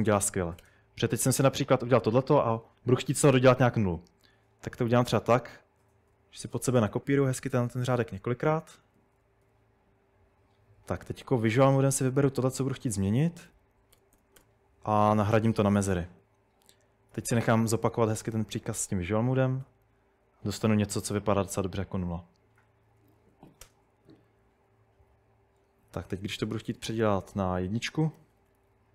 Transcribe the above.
dělá skvěle. Protože teď jsem si například udělal tohleto a budu chtít se dodělat nějak nulu. Tak to udělám třeba tak, že si pod sebe nakopíruju hezky ten řádek několikrát. Tak teďko Visual modem si vyberu tohle, co budu chtít změnit a nahradím to na mezery. Teď si nechám zopakovat hezky ten příkaz s tím Visual modem. Dostanu něco, co vypadá docela dobře jako 0. Tak teď, když to budu chtít předělat na 1,